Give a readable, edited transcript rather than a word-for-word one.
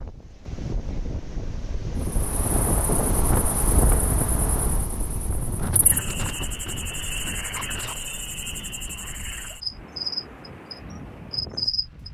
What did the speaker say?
(no speech)